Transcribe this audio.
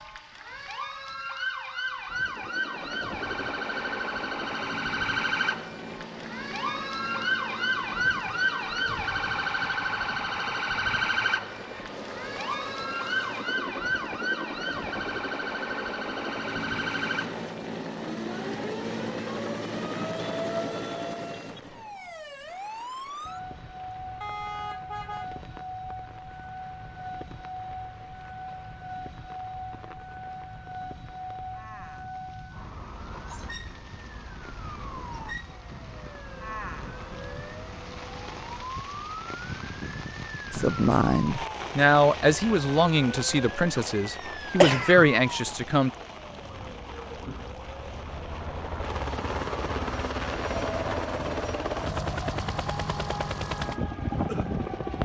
Of mine. Now, as he was longing to see the princesses, he was very anxious to come.